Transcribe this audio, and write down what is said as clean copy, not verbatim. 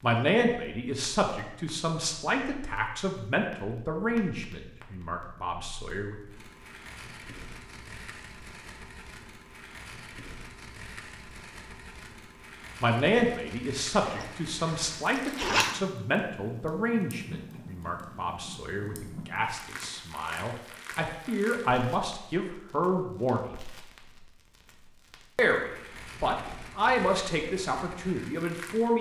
"My landlady is subject to some slight attacks of mental derangement," remarked Bob Sawyer. "My landlady is subject to some slight attacks of mental derangement," remarked Bob Sawyer with a ghastly smile. "I fear I must give her warning." "Very, but I must take this opportunity of informing